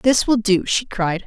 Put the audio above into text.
"This will do," she cried.